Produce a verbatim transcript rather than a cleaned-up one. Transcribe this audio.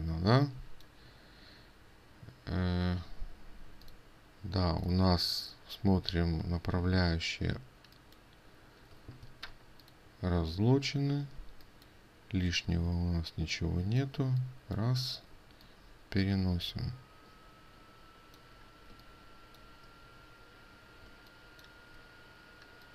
Ну, да? Э, да, у нас смотрим направляющие разлучены. Лишнего у нас ничего нету. Раз. Переносим.